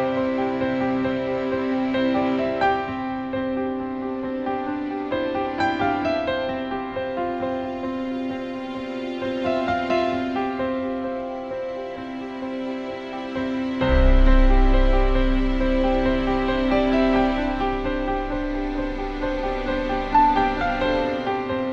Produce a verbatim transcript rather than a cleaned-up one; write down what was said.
(no speech)